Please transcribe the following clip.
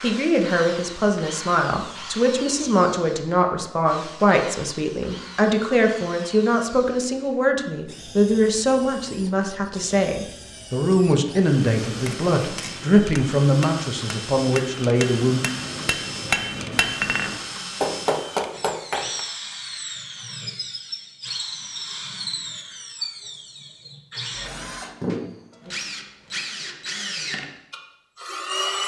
He greeted her with his pleasantest smile, to which Mrs. Mountjoy did not respond quite so sweetly. "I declare, Florence, you have not spoken a single word to me, though there is so much that you must have to say." The room was inundated with blood, dripping from the mattresses upon which lay the wound.